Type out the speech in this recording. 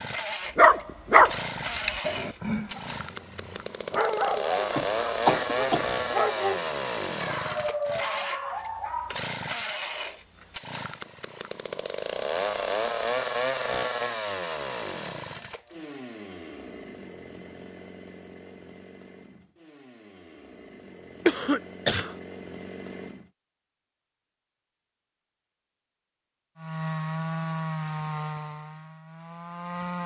(no speech)